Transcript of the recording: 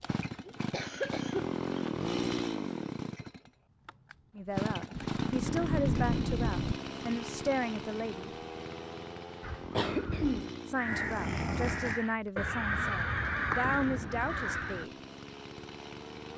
Thereat, he still had his back to Ralph, and was staring at the lady, sighing to Ralph, just as the Knight of the Sun said, "Thou misdoubtest thee."